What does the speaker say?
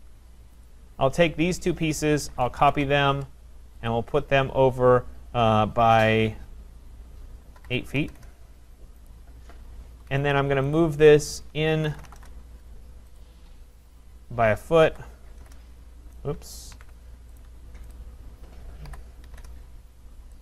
I'll take these two pieces, I'll copy them, and we'll put them over by 8 feet. And then I'm going to move this in by a foot. Oops.